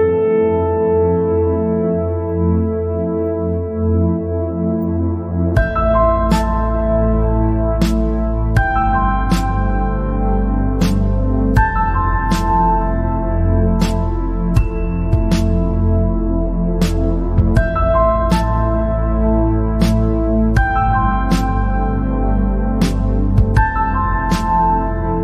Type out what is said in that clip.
(no speech)